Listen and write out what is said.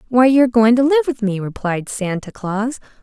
"Why, you're going to live with me," replied Santa Claus.